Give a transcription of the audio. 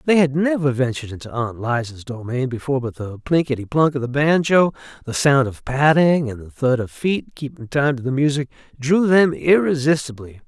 They had never ventured into Aunt Liza's domain before, but the plinkety-plunk of the banjo, the sound of padding, and the thud of feet keeping time to the music drew them irresistibly.